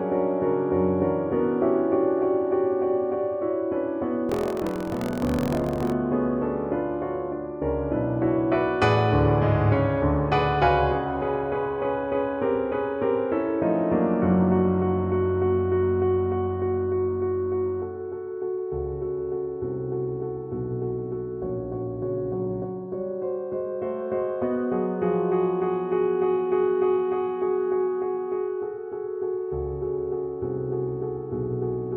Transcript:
(no speech)